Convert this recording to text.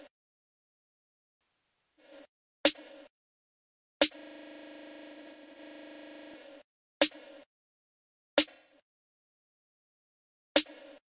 (no speech)